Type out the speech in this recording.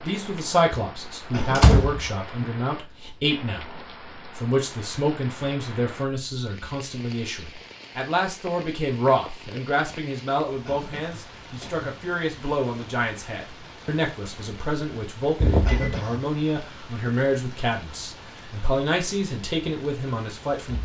These were the Cyclopses, who have their workshop under Mount Aetna, from which the smoke and flames of their furnaces are constantly issuing. At last Thor became wroth, and grasping his mallet with both hands, he struck a furious blow on the giant's head. Her necklace was a present which Vulcan had given to Harmonia on her marriage with Cadmus, and Polynices had taken it with him on his flight from